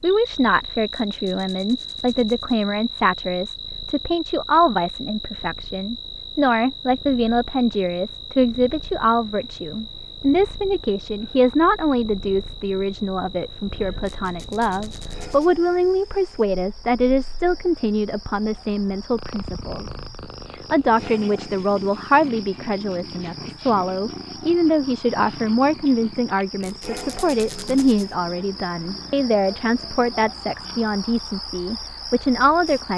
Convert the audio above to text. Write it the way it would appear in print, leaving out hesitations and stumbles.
We wish not, fair countrywomen, like the declaimer and satirist, to paint you all vice and imperfection, nor, like the venal panegyrist, to exhibit you all virtue. In this vindication he has not only deduced the original of it from pure platonic love, but would willingly persuade us that it is still continued upon the same mental principles, a doctrine which the world will hardly be credulous enough to swallow, even though he should offer more convincing arguments to support it than he has already done. They there transport that sex beyond decency, which in all other climes